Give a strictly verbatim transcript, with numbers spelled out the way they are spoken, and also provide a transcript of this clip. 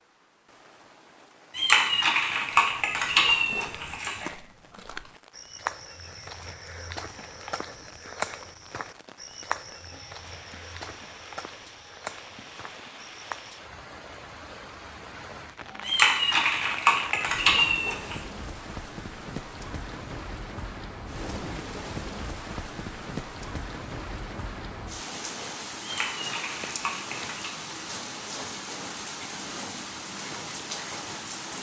(no speech)